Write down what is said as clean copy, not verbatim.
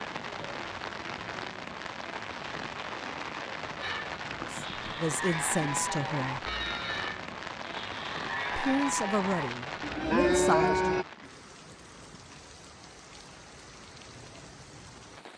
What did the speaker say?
was incense to her. Pools of a ruddy, mid-sized